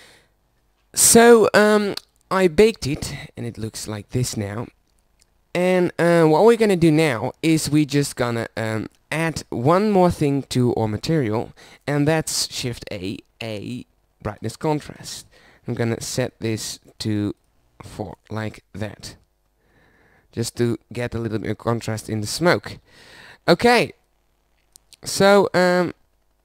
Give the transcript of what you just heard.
So I baked it, and it looks like this now. And what we're gonna do now is we're just gonna add one more thing to our material, and that's Shift A, brightness contrast. I'm gonna set this to 4, like that, just to get a little bit of contrast in the smoke. Okay, so